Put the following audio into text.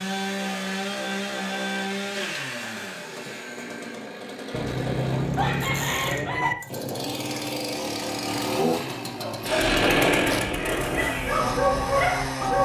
(no speech)